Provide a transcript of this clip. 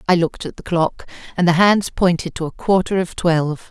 I looked at the clock, and the hands pointed to 11:15.